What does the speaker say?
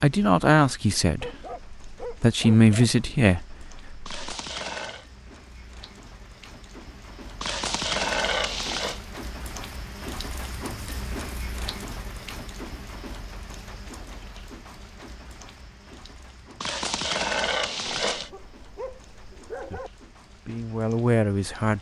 I do not ask, he said, that she may visit here. Being well aware of his hard